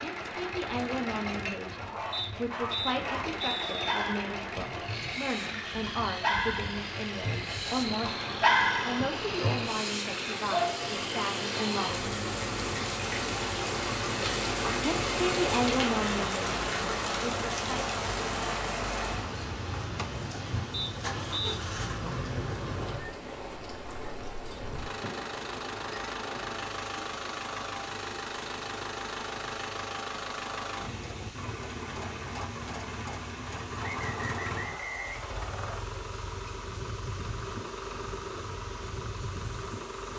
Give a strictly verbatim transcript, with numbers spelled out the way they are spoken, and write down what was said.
explained the Anglo-Norman invasion, which was quite as destructive as Mary's book, learning, and art of Gibbon's and Ray, or Morton, while most of the old volumes that survived were scattered and lost in history. Next came the Anglo-Norman invasion, which was quite